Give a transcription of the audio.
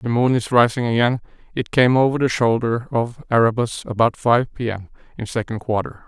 The moon is rising again. It came over the shoulder of Erebus about 5 p.m. in second quarter.